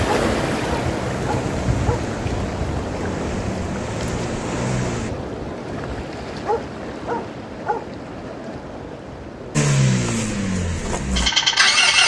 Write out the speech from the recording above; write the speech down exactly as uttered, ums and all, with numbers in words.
(no speech)